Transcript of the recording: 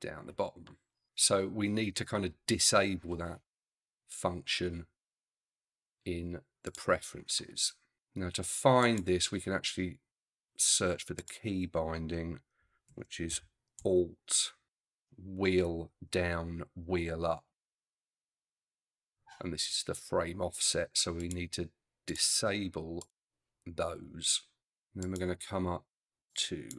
down the bottom. So we need to kind of disable that function in the preferences. Now to find this, we can actually search for the key binding, which is Alt wheel down, wheel up. And this is the frame offset, so we need to disable those. And then we're going to come up to